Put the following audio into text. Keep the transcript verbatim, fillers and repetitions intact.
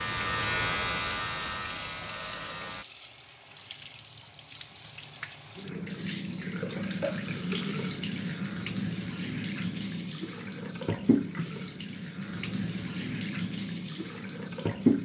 (no speech)